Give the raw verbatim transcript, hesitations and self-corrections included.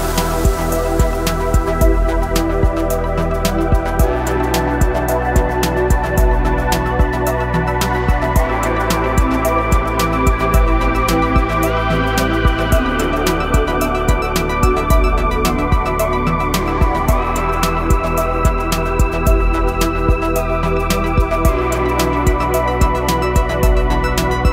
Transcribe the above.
(no speech)